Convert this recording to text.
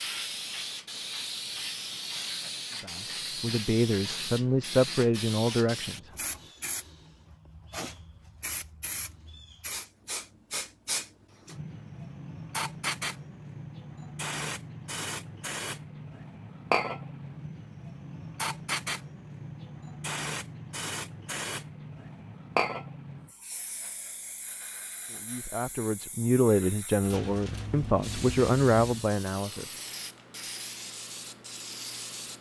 where the bathers suddenly separated in all directions. The youth afterwards mutilated his genital organs, thoughts which are unraveled by analysis.